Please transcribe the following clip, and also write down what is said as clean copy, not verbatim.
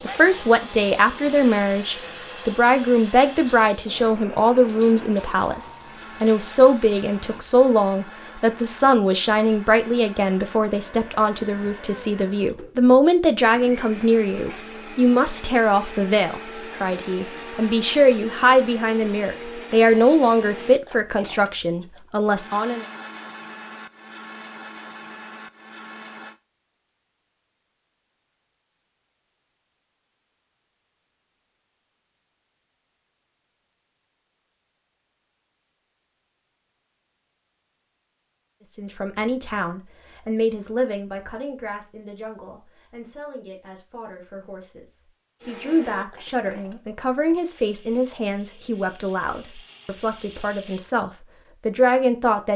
The first wet day after their marriage, the bridegroom begged the bride to show him all the rooms in the palace, and it was so big and took so long that the sun was shining brightly again before they stepped onto the roof to see the view. "The moment the dragon comes near you, you must tear off the veil," cried he, "and be sure you hide behind the mirror. They are no longer fit for construction unless on an..." distance from any town, and made his living by cutting grass in the jungle and selling it as fodder for horses. He drew back, shuddering, and covering his face in his hands, he wept aloud. Reflected part of himself, the dragon thought that